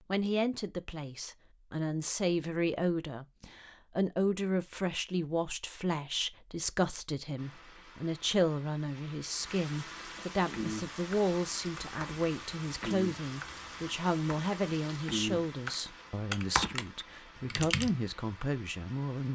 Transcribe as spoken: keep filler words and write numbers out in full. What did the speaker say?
When he entered the place, an unsavoury odour, an odour of freshly washed flesh, disgusted him, and a chill ran over his skin. The dampness of the walls seemed to add weight to his clothing, which hung more heavily on his shoulders. In the street, recovering his composure more and